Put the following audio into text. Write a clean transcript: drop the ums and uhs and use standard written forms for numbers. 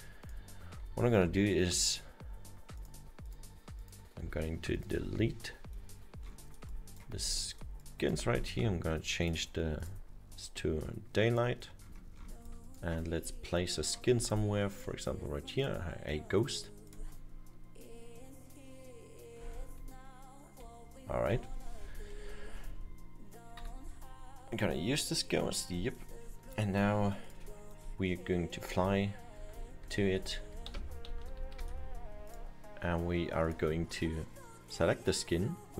What I'm going to do is I'm going to delete the skins right here. I'm going to change this to daylight, and let's place a skin somewhere. For example, right here, a ghost. All right. I'm gonna use this ghost. Yep. And now we are going to fly to it, and we are going to select the skin,